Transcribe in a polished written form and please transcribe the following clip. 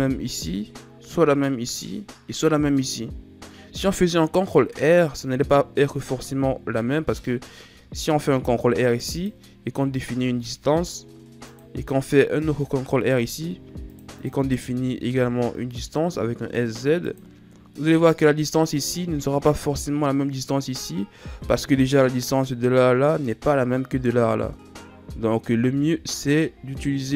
même ici, soit la même ici, et soit la même ici. Si on faisait un CTRL R, ça n'allait pas être forcément la même, parce que si on fait un CTRL R ici, et qu'on définit une distance, et qu'on fait un autre CTRL R ici, et qu'on définit également une distance avec un SZ, vous allez voir que la distance ici ne sera pas forcément la même distance ici, parce que déjà la distance de là à là n'est pas la même que de là à là. Donc le mieux c'est d'utiliser